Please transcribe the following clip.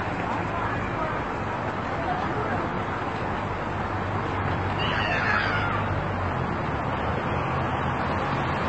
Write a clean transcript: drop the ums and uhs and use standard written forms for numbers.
(no speech)